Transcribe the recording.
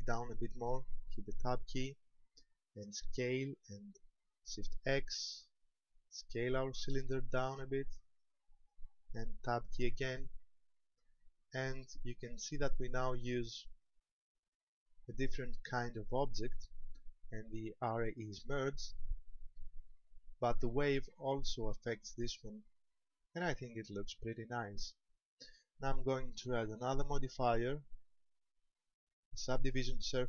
down a bit more, hit the tab key and scale, and shift X, scale our cylinder down a bit and tab key again, and you can see that we now use a different kind of object and the array is merged, but the wave also affects this one, and I think it looks pretty nice. Now I'm going to add another modifier, subdivision surface.